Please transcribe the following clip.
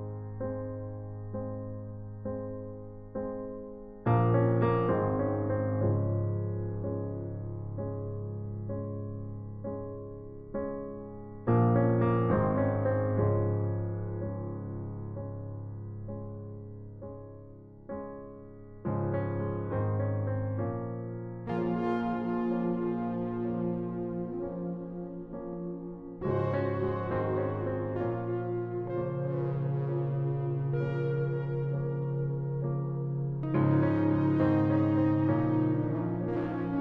(no speech)